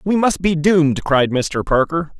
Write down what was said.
"We must be doomed," cried Mr. Parker.